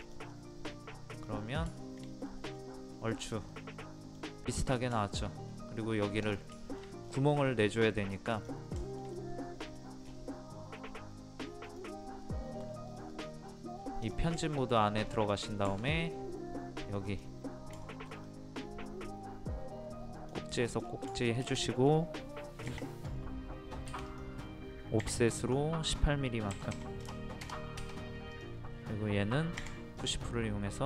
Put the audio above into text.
그러면 얼추 비슷하게 나왔죠. 그리고 여기를 구멍을 내줘야 되니까 이 편집 모드 안에 들어가신 다음에 여기 꼭지에서 꼭지 해주시고 옵셋으로 18mm만큼, 그리고 얘는 푸시풀을 이용해서